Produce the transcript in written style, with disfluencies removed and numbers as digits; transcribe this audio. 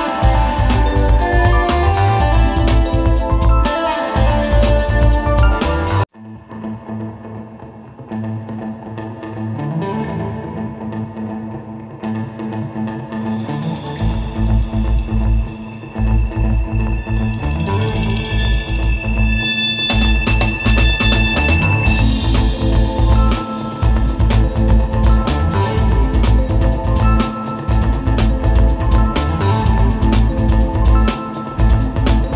(no speech)